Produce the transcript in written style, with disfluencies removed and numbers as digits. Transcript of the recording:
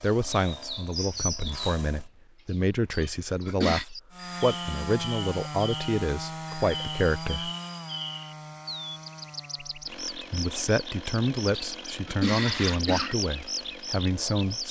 There was silence on the little company for a minute. Then Major Tracy said with a laugh, "What an original little oddity it is, quite a character." And with set, determined lips, she turned on her heel and walked away, having sown